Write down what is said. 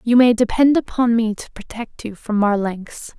You may depend upon me to protect you from our lengths.